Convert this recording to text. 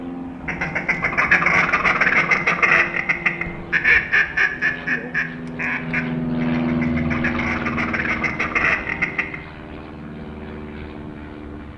(no speech)